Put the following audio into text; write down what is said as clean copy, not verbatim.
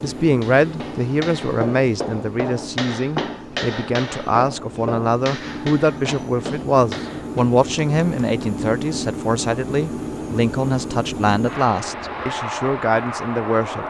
This being read, the hearers were amazed, and the readers ceasing, they began to ask of one another who that Bishop Wilfrid was. When watching him in 1830s said foresightedly, "Lincoln has touched land at last." Sure guidance in the worship.